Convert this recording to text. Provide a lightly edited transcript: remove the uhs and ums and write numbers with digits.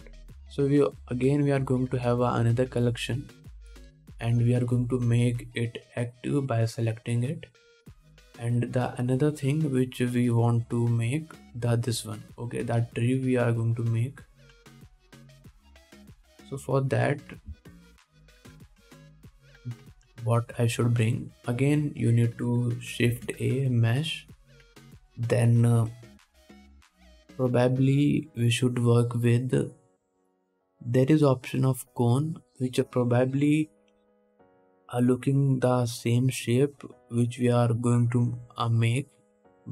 So we are going to have another collection, and we are going to make it active by selecting it. And the another thing which we want to make, this one, okay, that tree we are going to make. So for that, what I should bring, again you need to shift a mesh, then probably we should work with, there is option of cone, which probably are looking the same shape which we are going to make,